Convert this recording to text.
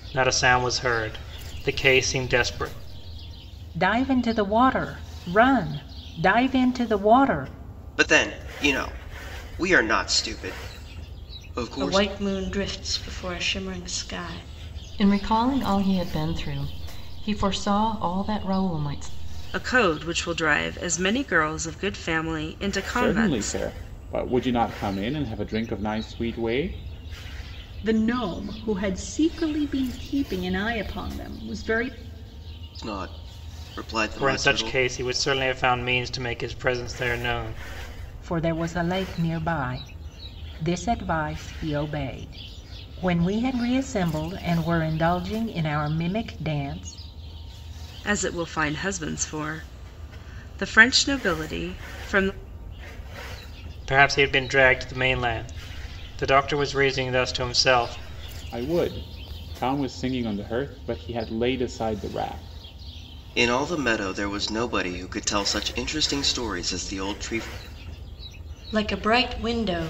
Not a sound was heard. The case seemed desperate. "Dive into the water! Run! Dive into the water!" But then, we are not stupid. Of course. A white moon drifts before a shimmering sky. In recalling all he had been through, he foresaw all that Raoul might. A code which will drive as many girls of good family into convents. Certainly, sir. But would you not come in and have a drink of nice sweet whey? The gnome, who had secretly been keeping an eye upon them, was very... It's not, replied the For in such case he would certainly have found means to make his presence there known. For there was a lake nearby. This advice he obeyed. When we had reassembled and were indulging in our mimic dance, as it will find husbands for, the French nobility from... Perhaps he had been dragged to the mainland. The doctor was reasoning thus to himself. I would. Tom was singing on the hearth, but he had laid aside the raft. In all the meadow there was nobody who could tell such interesting stories as the old tree. Like a bright window